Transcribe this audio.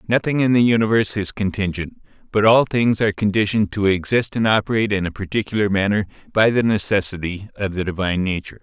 Nothing in the universe is contingent, but all things are conditioned to exist and operate in a particular manner by the necessity of the divine nature.